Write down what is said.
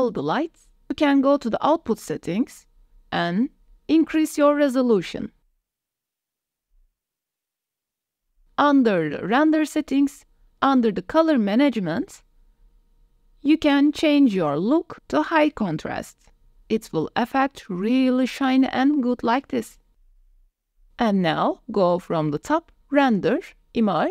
the lights, you can go to the output settings and increase your resolution. Under the render settings, under the color management, you can change your look to high contrast. It will affect really shiny and good like this. And now go from the top, render, image,